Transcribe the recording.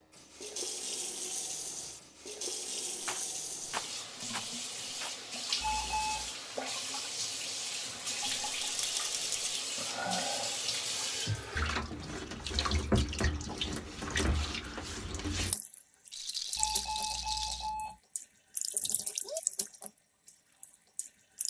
(no speech)